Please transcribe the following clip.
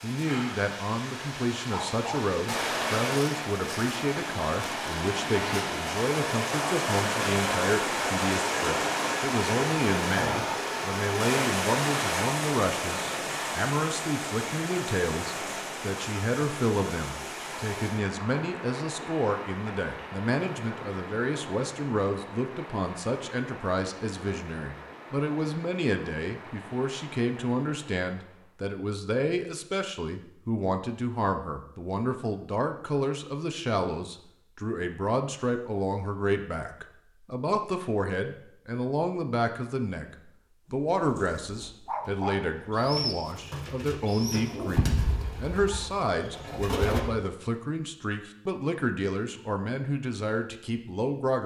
He knew that on the completion of such a road, travelers would appreciate a car in which they could enjoy the comforts of home for the entire tedious trip. It was only in May, when they lay in bundles among the rushes, amorously flicking their tails, that she had her fill of them, taking as many as a score in the day. The management of the various western roads looked upon such enterprise as visionary, but it was many a day before she came to understand that it was they especially who wanted to harm her. The wonderful dark colors of the shallows drew a broad stripe along her great back. About the forehead and along the back of the neck, the water grasses had laid a ground wash of their own deep green, and her sides were veiled by the flickering streaks. But liquor dealers or men who desired to keep low grog